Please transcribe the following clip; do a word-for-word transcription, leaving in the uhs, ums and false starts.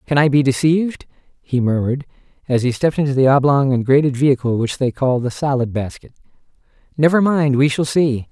"Can I be deceived?" he murmured, as he stepped into the oblong and grated vehicle which they called the salad basket. "Never mind, we shall see.